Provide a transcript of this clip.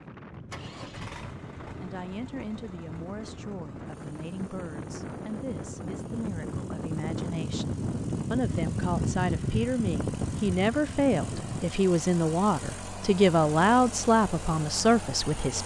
And I enter into the amorous joy of the mating birds, and this is the miracle of imagination. One of them caught sight of Peter Mink. He never failed, if he was in the water, to give a loud slap upon the surface with his